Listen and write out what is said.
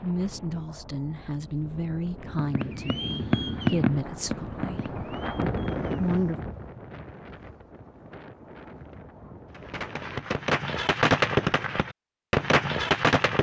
Miss Dalston has been very kind to me, he admitted slowly. Wonderful.